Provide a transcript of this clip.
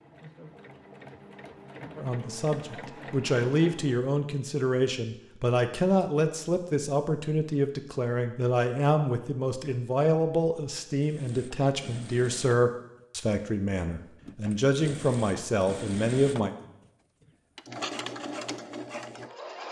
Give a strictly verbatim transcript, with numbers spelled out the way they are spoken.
on the subject, which I leave to your own consideration, but I cannot let slip this opportunity of declaring that I am, with the most inviolable esteem and attachment, dear sir, satisfactory manner, and judging from myself and many of my